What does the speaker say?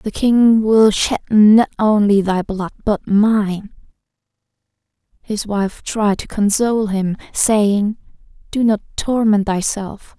The king will shed not only thy blood but mine." His wife tried to console him, saying, "Do not torment thyself.